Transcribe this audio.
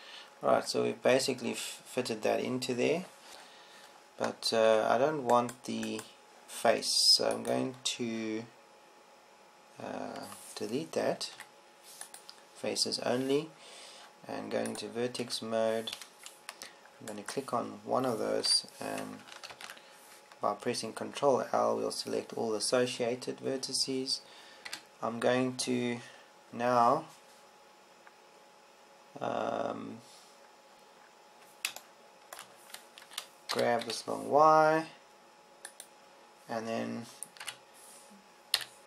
Right, so we've basically fitted that into there, but I don't want the face, so I'm going to delete that, faces only, and going to vertex mode. I'm going to click on one of those, and by pressing Ctrl L we'll select all associated vertices. I'm going to now grab this long Y, and then